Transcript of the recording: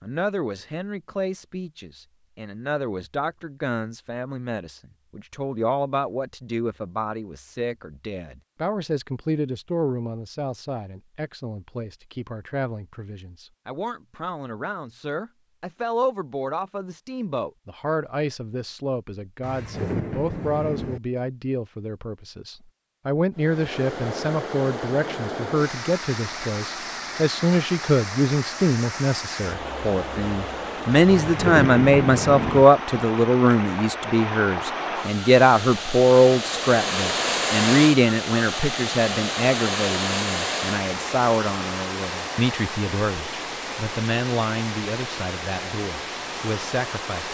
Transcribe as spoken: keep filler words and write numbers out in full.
Another was Henry Clay's speeches, and another was Doctor Gunn's family medicine, which told you all about what to do if a body was sick or dead. Bowers has completed a storeroom on the south side, an excellent place to keep our traveling provisions. I weren't prowling around, sir. I fell overboard off of the steamboat. The hard ice of this slope is a godsend. Both grottos will be ideal for their purposes. I went near the ship and semaphored directions for her to get to this place as soon as she could, using steam if necessary. Poor thing. Many's the time I made myself go up to the little room that used to be hers and get out her poor old scrapbook and read in it when her pictures had been aggravating me and I had soured on her a little. Dmitri Fyodorovich, but the man lying the other side of that door, who has sacrificed